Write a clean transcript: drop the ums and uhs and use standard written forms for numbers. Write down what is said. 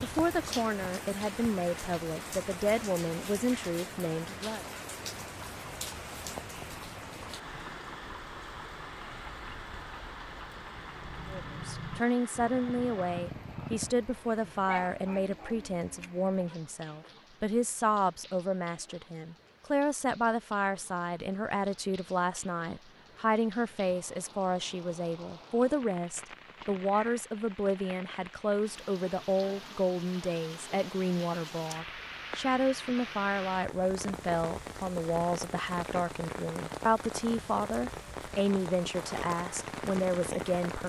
Before the coroner, it had been made public that the dead woman was in truth named Rose. Turning suddenly away, he stood before the fire and made a pretense of warming himself, but his sobs overmastered him. Clara sat by the fireside in her attitude of last night, hiding her face as far as she was able. For the rest, the waters of oblivion had closed over the old golden days at Greenwater Broad. Shadows from the firelight rose and fell upon the walls of the half-darkened room. About the tea, Father? Amy ventured to ask when there was again perfect